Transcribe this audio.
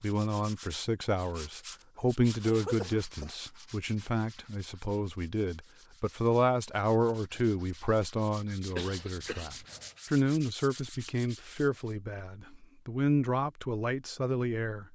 We went on for 6 hours, hoping to do a good distance, which in fact I suppose we did, but for the last hour or two we pressed on into a regular trap. Afternoon, the surface became fearfully bad. The wind dropped to a light southerly air,